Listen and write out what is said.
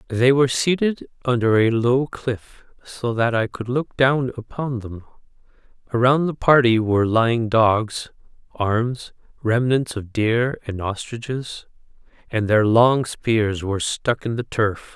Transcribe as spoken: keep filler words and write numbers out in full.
They were seated under a low cliff, so that I could look down upon them. Around the party were lying dogs, arms, remnants of deer and ostriches, and their long spears were stuck in the turf.